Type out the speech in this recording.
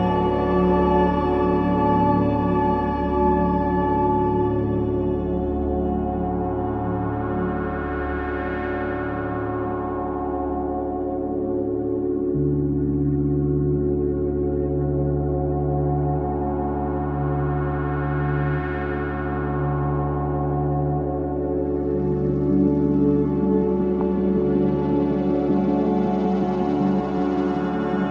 (no speech)